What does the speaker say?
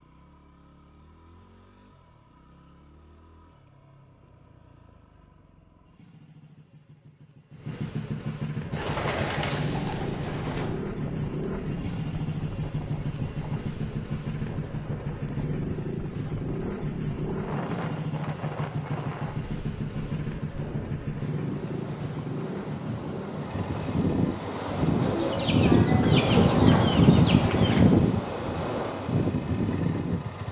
(no speech)